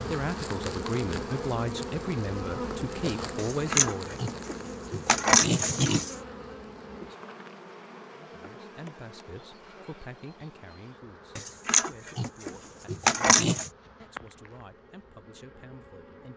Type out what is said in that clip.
Their articles of agreement oblige every member to keep always in order and baskets for packing and carrying goods. Next was to write and publish a pamphlet and